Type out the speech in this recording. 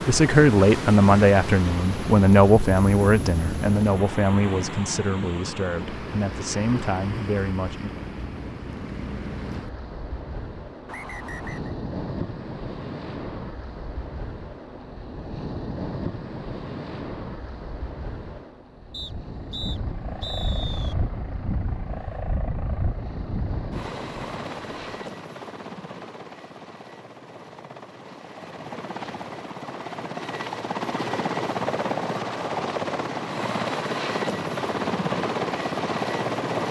This occurred late on the Monday afternoon when the Noble family were at dinner, and the Noble family was considerably disturbed, and at the same time very much